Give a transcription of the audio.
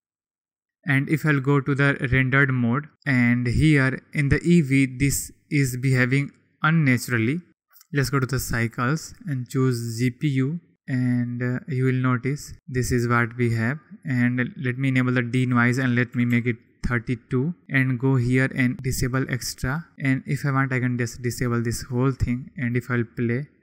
And if I'll go to the rendered mode, and here in the Eevee this is behaving unnaturally. Let's go to the cycles and choose GPU, and you will notice this is what we have. And let me enable the denoise and let me make it 32, and go here and disable extra. And if I want, I can just disable this whole thing. And if I'll play,